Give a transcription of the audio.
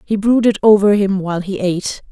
He brooded over him while he ate,